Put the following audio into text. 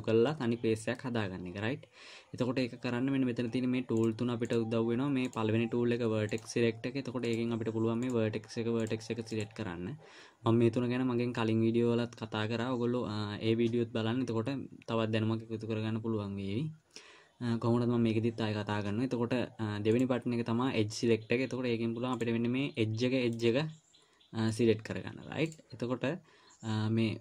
කරලා තනි පේස් එකක් හදාගන්න එක right. එතකොට ඒක කරන්න මෙන්න මෙතන තියෙන මේ tool තුන අපිට උදව් වෙනවා. මේ පළවෙනි tool එක vertex select එක. එතකොට ඒකෙන් අපිට පුළුවන් මේ vertex එක select කරන්න. මම මේ තුන ගැන මගෙන් කලින් වීඩියෝ වලත් කතා කරා. ඔයගොල්ලෝ ඒ වීඩියෝත් බලන්න. එතකොට තවත් දැනුමක් එකතු කරගන්න පුළුවන් වේවි. කොහොමද මම මේකෙදිත් ආයෙ කතා කරනවා. එතකොට දෙවෙනි බටන් එක තමයි edge select එක. එතකොට ඒකෙන් පුළුවන් අපිට මෙන්න මේ edge එක select කරගන්න right. එතකොට මේ